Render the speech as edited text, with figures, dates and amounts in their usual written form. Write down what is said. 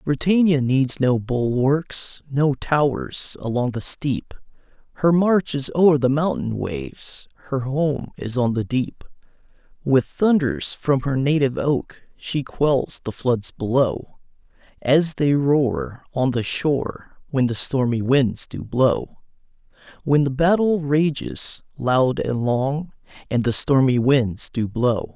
Britannia needs no bulwarks, no towers along the steep. Her march is o'er the mountain waves, her home is on the deep. With thunders from her native oak, she quells the floods below, as they roar on the shore when the stormy winds do blow. When the battle rages loud and long, and the stormy winds do blow.